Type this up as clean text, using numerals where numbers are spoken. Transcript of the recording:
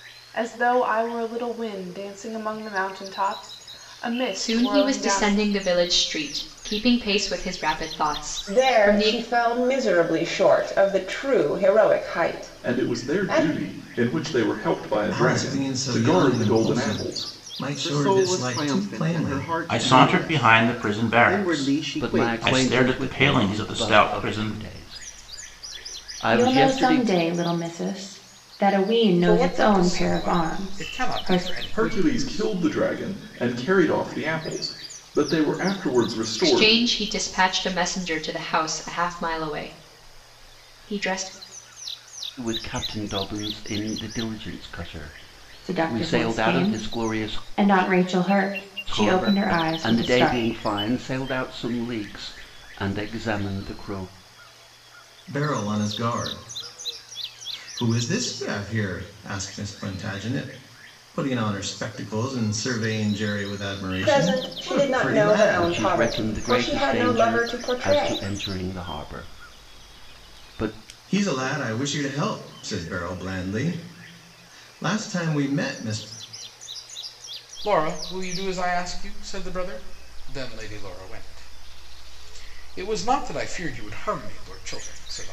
as though I were a little wind dancing among the mountain tops. Soon he was descending the village street, keeping pace with his rapid thoughts. There she fell miserably short of the true heroic height. And it was their duty, in which they were helped by a dragon, to guard the golden apples. My sword is like too plainly. I sauntered behind the prison barracks, but I stared at the palings of the stout prison. You'll know someday, little missus, that a wean knows its own pair of arms. Hercules killed the dragon and carried off the apples, but they were afterwards restored. In exchange, he dispatched a messenger to the house a half-mile away. He dressed with Captain Dobbins in the Diligence cutter. We sailed out of this glorious and Aunt Rachel heard. She opened her eyes, and the day being fine, sailed out some leagues and examined the crew. Beryl on his guard. Who is this we have here? Asked Miss Plantagenet, putting on her spectacles and surveying Jerry with admiration. Present, she did not know her own poverty, for she had no lover to portray. As to entering the harbor. But he's a lad I wish you to help, said Beryl blandly. Last time we met, Miss... Laura, will you do as I ask you? Said the brother. Then Lady Laura went. It was not that I feared you would harm me, Lord Chiltern, said